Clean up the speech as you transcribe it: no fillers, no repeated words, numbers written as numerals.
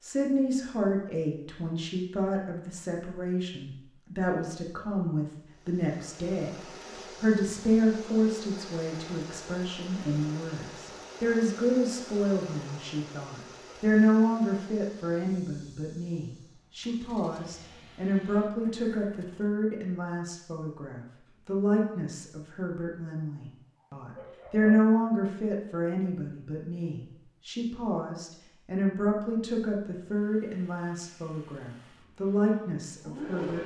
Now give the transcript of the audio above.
Sydney's heart ached when she thought of the separation that was to come with the next day. Her despair forced its way to expression in words. They're as good as spoiled now, she thought. They're no longer fit for anybody but me. She paused and abruptly took up the third and last photograph, the likeness of Herbert Lemley. They're no longer fit for anybody but me. She paused and abruptly took up the third and last photograph, the likeness of Herbert